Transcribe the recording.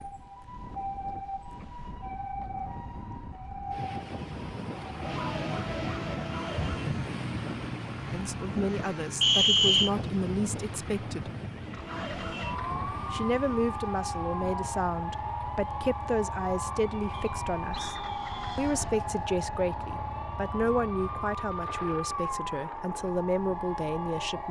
Of many others that it was not in the least expected. She never moved a muscle or made a sound, but kept those eyes steadily fixed on us. We respected Jess greatly, but no one knew quite how much we respected her until the memorable day near shipment.